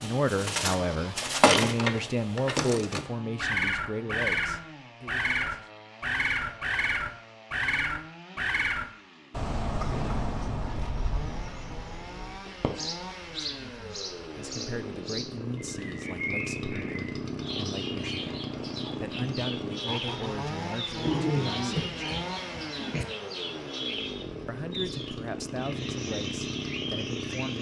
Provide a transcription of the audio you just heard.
In order, however, that we may understand more fully the formation of these greater legs, as compared with the great inland seas like Lake Superior and Lake Michigan, that undoubtedly owe their origin largely to the Ice Age. There are hundreds and perhaps thousands of lakes that have been formed